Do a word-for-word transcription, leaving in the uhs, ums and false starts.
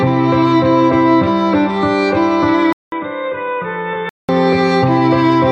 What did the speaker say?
(no speech)